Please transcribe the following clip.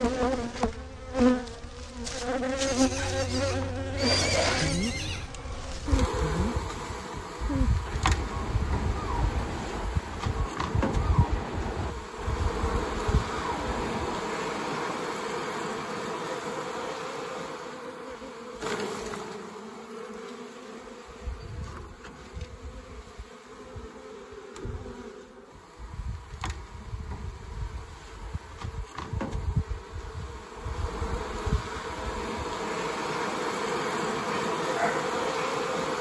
(no speech)